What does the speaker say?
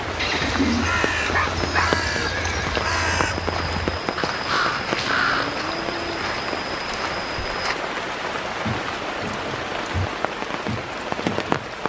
(no speech)